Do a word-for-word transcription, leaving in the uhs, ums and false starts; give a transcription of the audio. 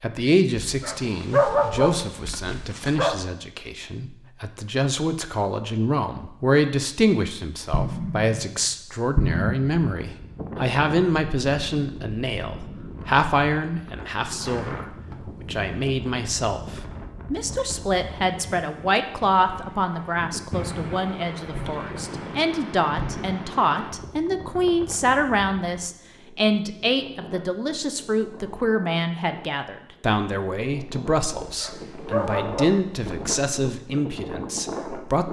At the age of sixteen, Joseph was sent to finish his education at the Jesuits' college in Rome, where he distinguished himself by his extraordinary memory. I have in my possession a nail, half iron and half silver, which I made myself. Mister Split had spread a white cloth upon the grass close to one edge of the forest, and Dot and Tot and the Queen sat around this and ate of the delicious fruit the queer man had gathered. Found their way to Brussels, and by dint of excessive impudence brought